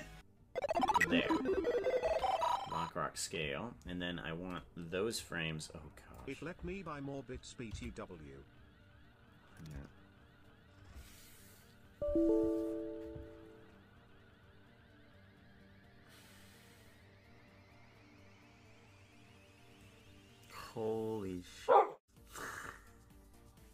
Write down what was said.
there. Lock rock scale, and then I want those frames. Oh gosh. It let me buy more bits BTW. Yeah. Holy shit.